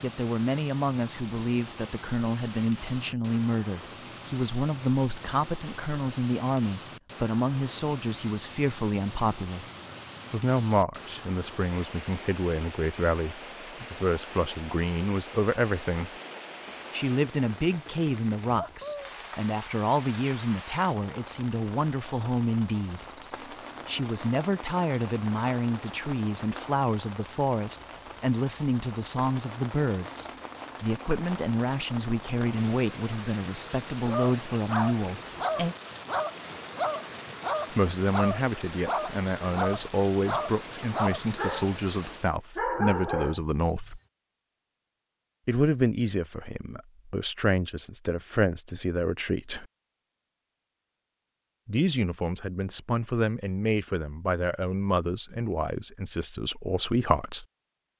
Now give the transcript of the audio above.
Yet there were many among us who believed that the colonel had been intentionally murdered. He was one of the most competent colonels in the army, but among his soldiers he was fearfully unpopular. It was now March, and the spring was making headway in the Great Valley. The first flush of green was over everything. She lived in a big cave in the rocks, and after all the years in the tower, it seemed a wonderful home indeed. She was never tired of admiring the trees and flowers of the forest, and listening to the songs of the birds. The equipment and rations we carried in weight would have been a respectable load for a mule. Most of them were inhabited yet, and their owners always brought information to the soldiers of the south, never to those of the north. It would have been easier for him, with strangers instead of friends, to see their retreat. These uniforms had been spun for them and made for them by their own mothers and wives and sisters or sweethearts.